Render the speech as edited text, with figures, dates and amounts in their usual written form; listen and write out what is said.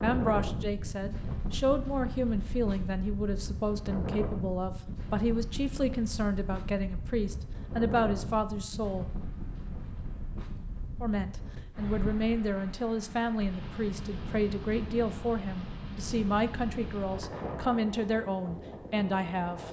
Ambrosch, Jake said, showed more human feeling than he would have supposed him capable of, but he was chiefly concerned about getting a priest and about his father's soul torment, and would remain there until his family and the priest had prayed a great deal for him to see my country girls come into their own, and I have.